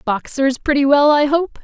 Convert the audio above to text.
Boxers pretty well, I hope?